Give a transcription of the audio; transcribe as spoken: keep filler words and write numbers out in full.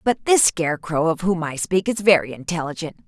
But this scarecrow of whom I speak is very intelligent.